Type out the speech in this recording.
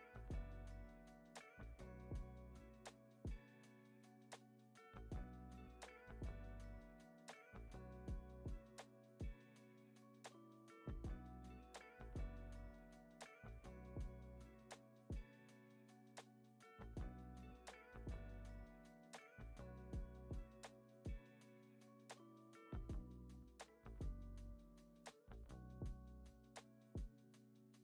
(no speech)